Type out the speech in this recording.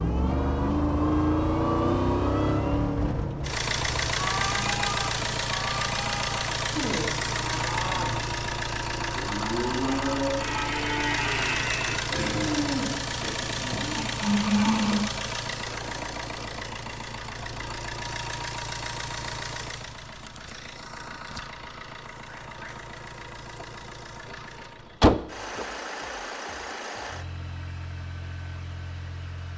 (no speech)